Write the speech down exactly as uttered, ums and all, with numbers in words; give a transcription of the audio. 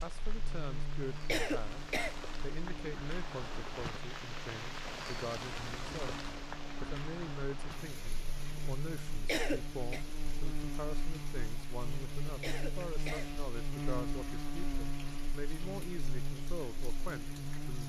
As for the terms good and bad, they indicate no positive quality in things regarded in themselves, but are merely modes of thinking, or notions which we form from the comparison of things one with another, as far as such knowledge regards what is future, may be more easily controlled or quenched than